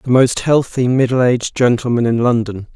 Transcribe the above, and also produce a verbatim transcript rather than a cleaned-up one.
the most healthy middle-aged gentleman in London.